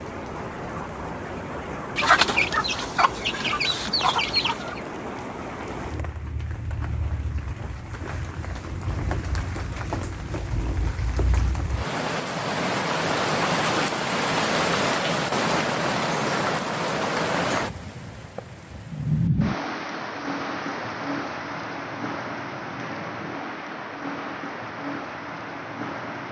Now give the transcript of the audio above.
(no speech)